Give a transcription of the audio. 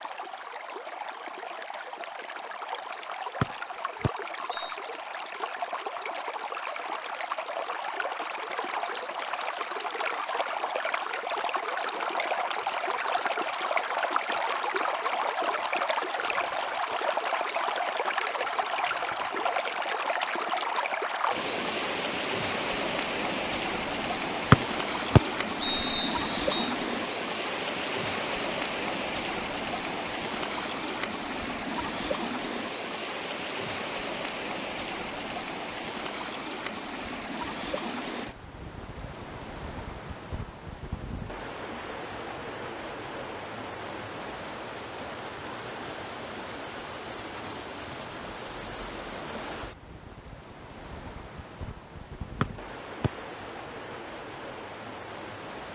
(no speech)